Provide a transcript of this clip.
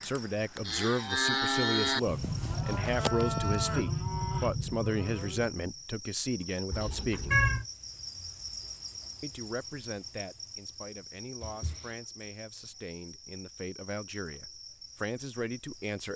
Servadac observed the supercilious look, and half rose to his feet, but, smothering his resentment, took his seat again without speaking. To represent that, in spite of any loss France may have sustained in the fate of Algeria, France is ready to answer